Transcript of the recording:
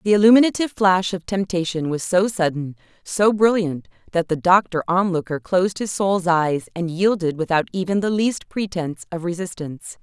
The illuminative flash of temptation was so sudden, so brilliant, that the doctor onlooker closed his soul's eyes and yielded without even the least pretense of resistance.